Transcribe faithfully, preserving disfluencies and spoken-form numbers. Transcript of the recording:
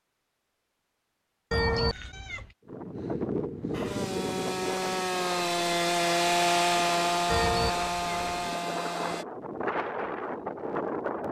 (no speech)